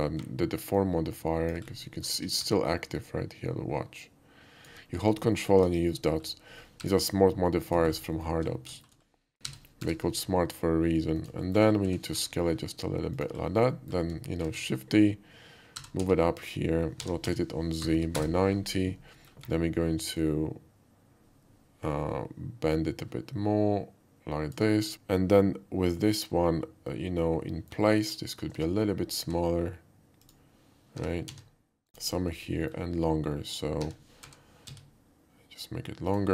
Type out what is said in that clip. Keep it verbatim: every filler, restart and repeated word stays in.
um, the deform modifier, because you can see it's still active right here. Watch. You hold control and you use dots. These are smart modifiers from Hardops. They called smart for a reason. And then we need to scale it just a little bit like that. Then, you know, Shift D, move it up here, rotate it on Z by ninety. Then we're going to uh, bend it a bit more like this. And then with this one, uh, you know, in place, this could be a little bit smaller, right? Some are here and longer. So just make it longer.